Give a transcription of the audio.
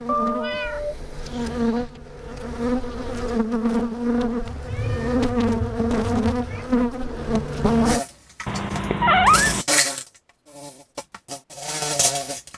(no speech)